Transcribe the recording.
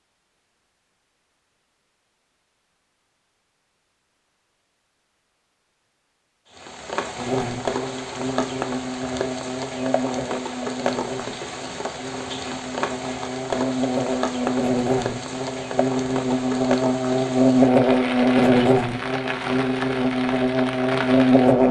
(no speech)